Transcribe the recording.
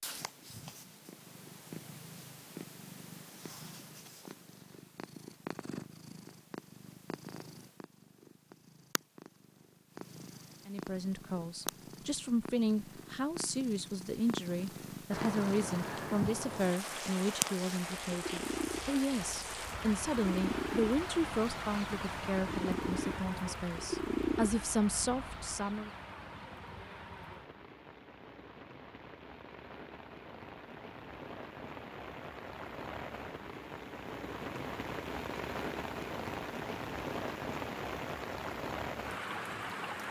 Any present cause. Just from feeling how serious was the injury that had arisen from this affair in which he was implicated. Oh yes, and suddenly the wintry frost-bound look of care had left Mr. Thornton's face, as if some soft summer